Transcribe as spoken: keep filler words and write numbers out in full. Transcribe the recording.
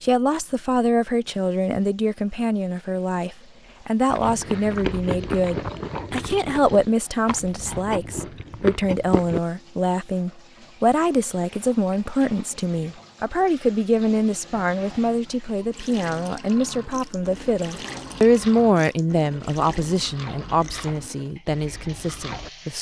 She had lost the father of her children and the dear companion of her life, and that loss could never be made good. "I can't help what Miss Thompson dislikes," returned Eleanor, laughing. "What I dislike is of more importance to me. A party could be given in this barn with Mother to play the piano and Mister Popham the fiddle. There is more in them of opposition and obstinacy than is consistent with